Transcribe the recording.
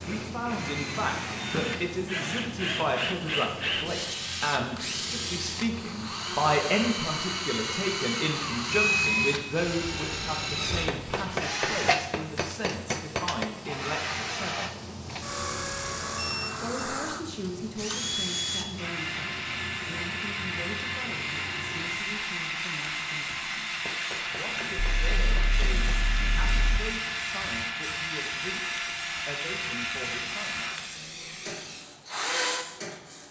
we found, in fact, that it is exhibited by a photographic plate, and, strictly speaking, by any particular taken in conjunction with those which have the same passive traits in the sense defined in Lecture 7. While Harrison shows he told his friend to quieten down a second, the African turned away to follow him and sneakily returned to the microphone stand. What he observed is, at the first sight that he had reached, a datum for his science.